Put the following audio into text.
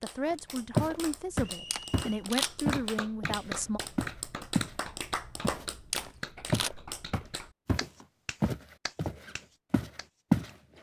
The threads were hardly visible, and it went through the ring without the small...